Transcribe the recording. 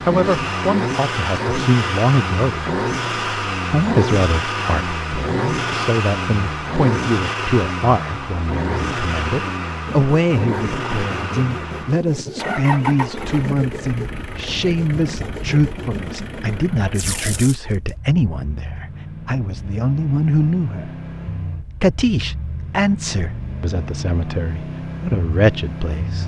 However, one ought to have perceived long ago, and that is rather hard, so that from the point of view of pure art, one may really commend it. Away with words, and let us spend these 2 months in shameless truthfulness. I did not introduce her to anyone there. I was the only one who knew her. Katish, answer. I was at the cemetery. What a wretched place.